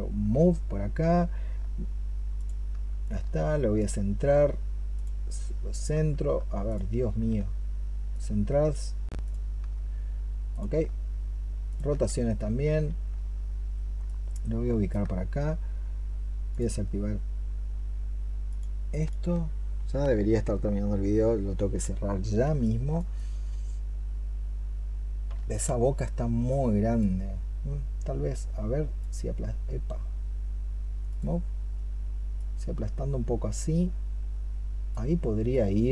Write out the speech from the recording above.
Move por acá. Ya está, lo voy a centrar. Lo centro. A ver, Dios mío. Centrad. Ok. Rotaciones también. Lo voy a ubicar por acá. Voy a desactivar esto. Ya debería estar terminando el video. Lo tengo que cerrar ya mismo. Esa boca está muy grande. Tal vez, a ver si si aplastando un poco así, ahí podría ir.